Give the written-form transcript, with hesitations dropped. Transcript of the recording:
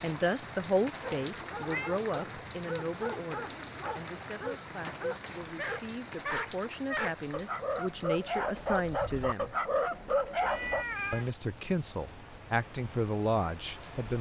and thus the whole state will grow up in a noble order, and the several classes will receive the proportion of happiness which nature assigns to them. By Mr. Kinsel, acting for the lodge, had been